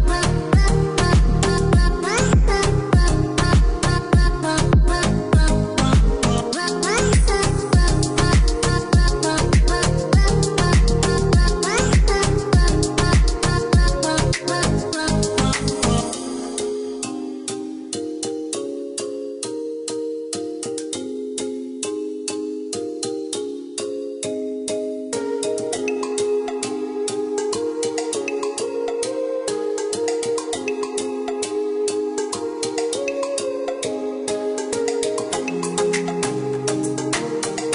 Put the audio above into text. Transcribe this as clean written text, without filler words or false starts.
(no speech)